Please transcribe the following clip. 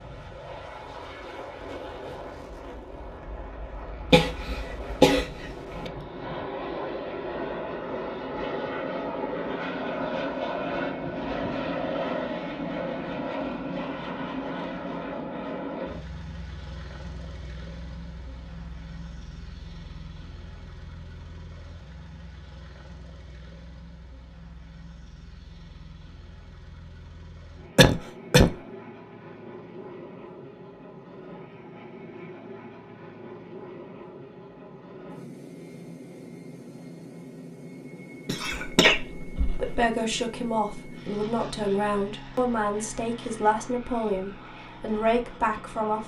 Bego shook him off and would not turn round. The poor man staked his last Napoleon and raked back from off